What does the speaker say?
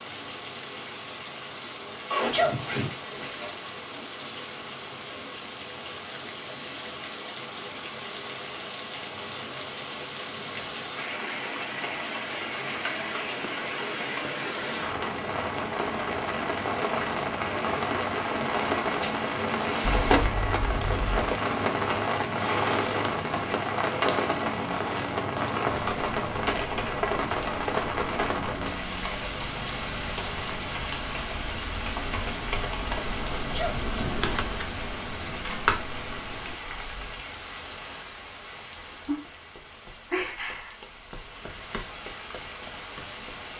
(no speech)